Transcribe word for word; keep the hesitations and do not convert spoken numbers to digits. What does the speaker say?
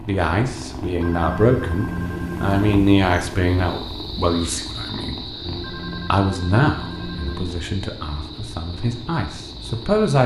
The ice being now broken, I mean the ice being now, well, you see what I mean. I was now in a position to ask for some of his ice. Suppose I